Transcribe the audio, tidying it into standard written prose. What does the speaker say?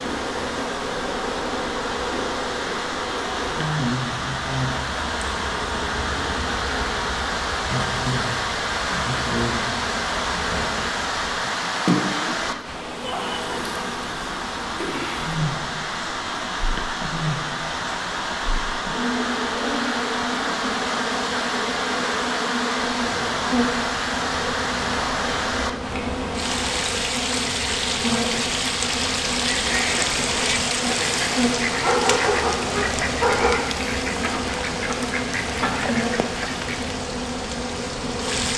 (no speech)